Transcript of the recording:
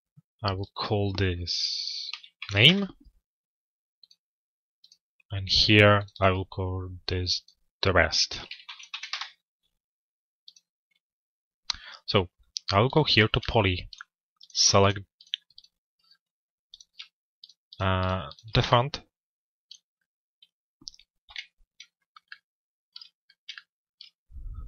I will call this name, and here I will call this the rest. So I will go here to poly, select the font,